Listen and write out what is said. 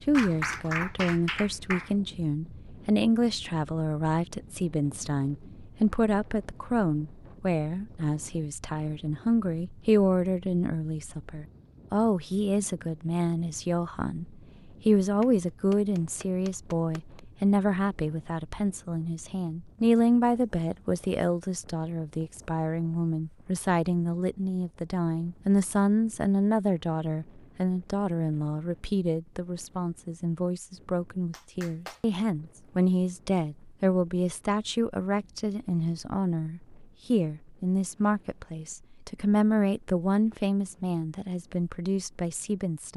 2 years ago, during the first week in June, an English traveller arrived at Siebenstein and put up at the Krone, where, as he was tired and hungry, he ordered an early supper. Oh, he is a good man, is Johann. He was always a good and serious boy, and never happy without a pencil in his hand. Kneeling by the bed was the eldest daughter of the expiring woman, reciting the litany of the dying, and the sons and another daughter and a daughter-in-law repeated the responses in voices broken with tears. Hence, when he is dead, there will be a statue erected in his honor, here, in this marketplace, to commemorate the one famous man that has been produced by Siebenstein.